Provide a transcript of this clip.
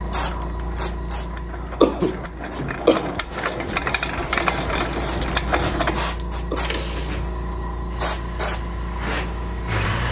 (no speech)